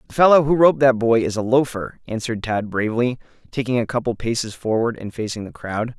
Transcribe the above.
"The fellow who roped that boy is a loafer," answered Tad bravely, taking a couple paces forward and facing the crowd.